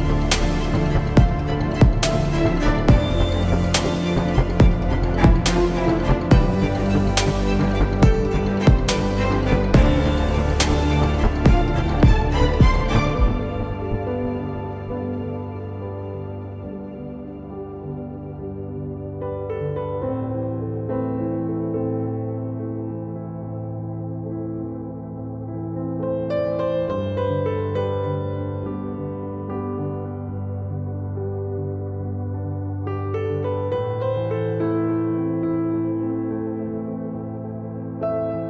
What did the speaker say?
(no speech)